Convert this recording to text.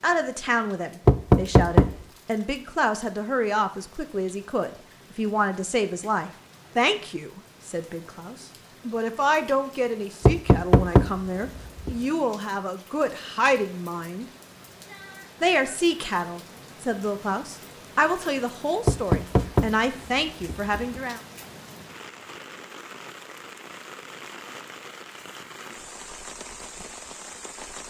"Out of the town with him!" they shouted, and Big Klaus had to hurry off as quickly as he could if he wanted to save his life. "Thank you," said Big Klaus, "but if I don't get any sea cattle when I come there, you will have a good hiding, mind." "They are sea cattle," said Little Klaus. "I will tell you the whole story, and I thank you for having drowned."